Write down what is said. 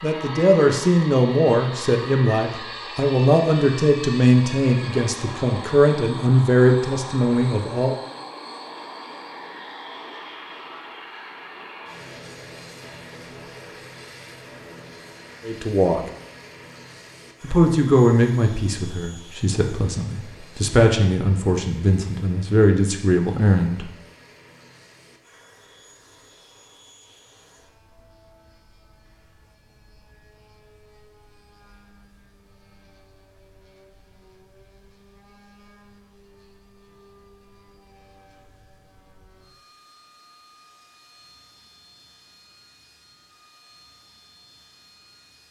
That the dead are seen no more, said Imlac, I will not undertake to maintain against the concurrent and unvaried testimony of all. To walk. Suppose you go and make my peace with her, she said pleasantly, dispatching the unfortunate Vincent on this very disagreeable errand.